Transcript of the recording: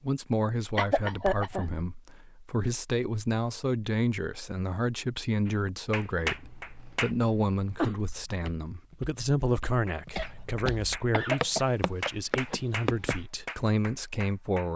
Once more his wife had to part from him, for his state was now so dangerous and the hardships he endured so great that no woman could withstand them. Look at the Temple of Karnak, covering a square each side of which is 1,800 feet. Claimants came forward